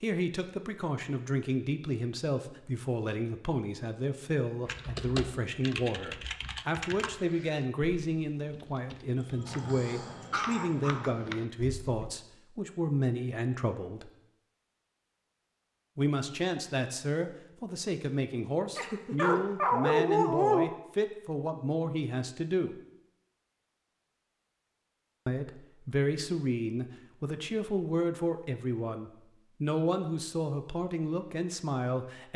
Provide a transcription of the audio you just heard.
Here he took the precaution of drinking deeply himself before letting the ponies have their fill of the refreshing water, after which they began grazing in their quiet, inoffensive way, leaving their guardian to his thoughts, which were many and troubled. "We must chance that, sir, for the sake of making horse, mule, man, and boy fit for what more he has to do." Quiet, very serene, with a cheerful word for everyone. No one who saw her parting look and smile